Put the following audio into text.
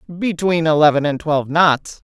between 11 and 12 knots.